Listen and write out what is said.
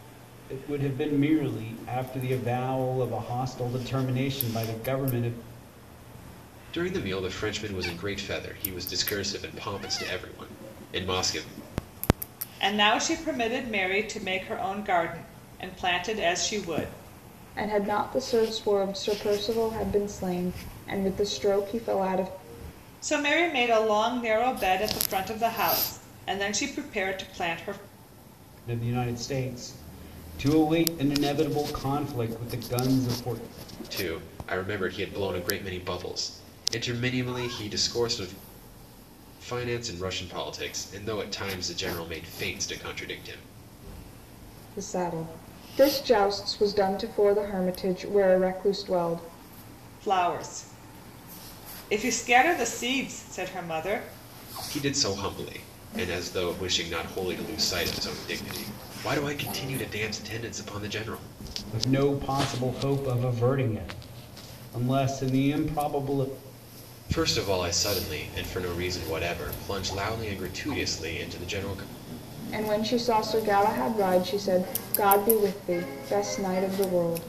It would have been merely after the avowal of a hostile determination by the government of... During the meal, the Frenchman was in great feather. He was discursive and pompous to everyone. In Moscow. And now she permitted Mary to make her own garden, and plant it as she would. And had not the Sir sworn Sir Percival had been slain, and with the stroke he fell out of... So Mary made a long, narrow bed at the front of the house, and then she prepared to plant her... of the United States, to await an inevitable conflict with the guns of Fort... 2. I remembered he had blown a great many bubbles. Interminably he discoursed of finance and Russian politics, and though at times the general made feints to contradict him. The saddle. This jousts was done to fore the hermitage where a recluse dwelled. Flowers. If you scatter the seeds, said her mother. He did so humbly, and as though wishing not wholly to lose sight of his own dignity. Why do I continue to dance attendance upon the general? With no possible hope of averting it, unless in the improbable... First of all, I suddenly, and for no reason whatever, plunged loudly and gratuitously into the general... And when she saw Sir Galahad ride, she said, God be with thee, best knight of the world.